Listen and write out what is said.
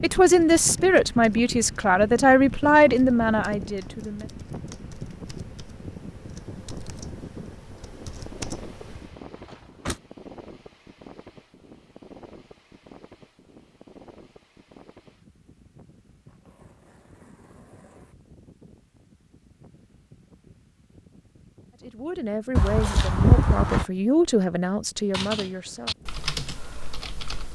It was in this spirit, my beauteous Clara, that I replied in the manner I did to the It would in every way have been more proper for you to have announced to your mother yourself.